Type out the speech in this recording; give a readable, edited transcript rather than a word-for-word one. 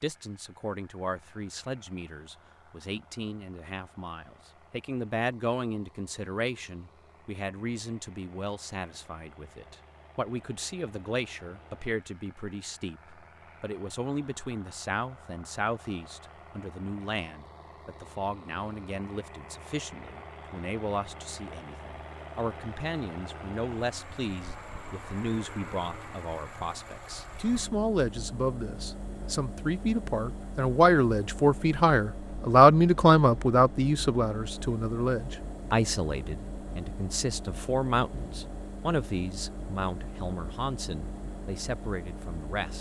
Distance, according to our 3 sledge meters, was 18.5 miles. Taking the bad going into consideration, we had reason to be well satisfied with it. What we could see of the glacier appeared to be pretty steep, but it was only between the south and southeast, under the new land, that the fog now and again lifted sufficiently to enable us to see anything. Our companions were no less pleased with the news we brought of our prospects. 2 small ledges above this, some 3 feet apart, and a wire ledge 4 feet higher, allowed me to climb up without the use of ladders to another ledge. Isolated, and to consist of 4 mountains. One of these, Mount Helmer Hansen, lay separated from the rest.